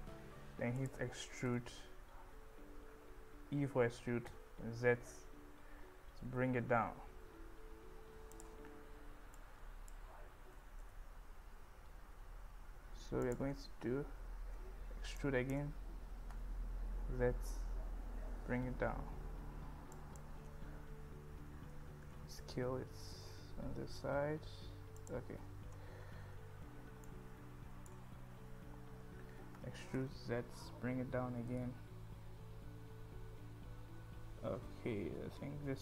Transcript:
then hit extrude, E for extrude, Z to bring it down. So we are going to do extrude again, Z, bring it down, scale it on this side. Okay, extrude Z, bring it down again. Okay, I think this